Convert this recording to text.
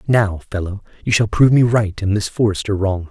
Now, fellow, you shall prove me right and this forester wrong.